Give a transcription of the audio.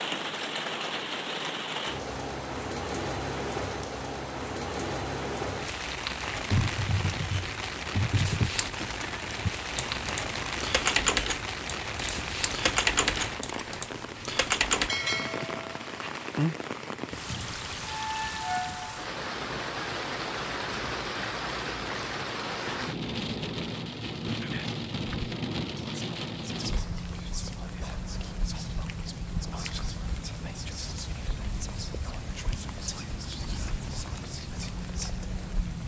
(no speech)